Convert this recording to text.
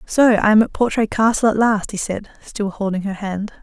"So I'm at Portray Castle at last," he said, still holding her hand.